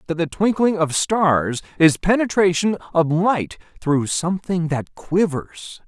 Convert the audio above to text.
that the twinkling of stars is penetration of light through something that quivers.